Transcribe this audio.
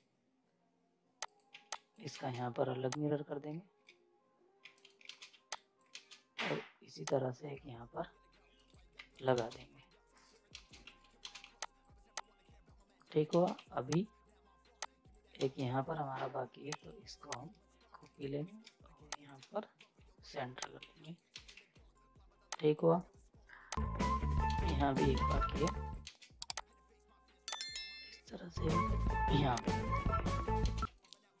इसका यहाँ पर अलग मिरर कर देंगे और इसी तरह से एक यहाँ पर लगा देंगे। ठीक हुआ। अभी एक यहाँ पर हमारा बाकी है, तो इसको हम कॉपी लेंगे और यहाँ पर सेंटर लगाएंगे। ठीक हुआ। यहाँ भी एक बाकी है, इस तरह से यहाँ पर